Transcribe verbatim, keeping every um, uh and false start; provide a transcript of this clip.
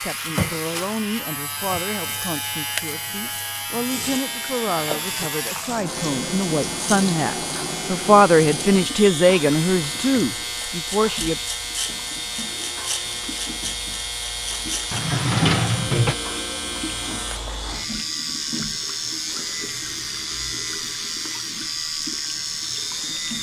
Captain Corleone and her father helped Constance to her feet, while Lieutenant Ferrara recovered a side comb and a white sun hat. Her father had finished his egg and hers too, before she had...